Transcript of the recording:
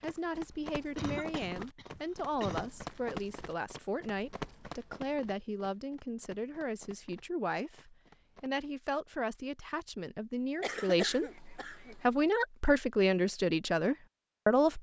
has not his behaviour to Marianne, and to all of us, for at least the last fortnight, declared that he loved and considered her as his future wife, and that he felt for us the attachment of the nearest relation? Have we not perfectly understood each other?